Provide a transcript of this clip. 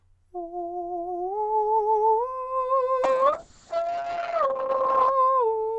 (no speech)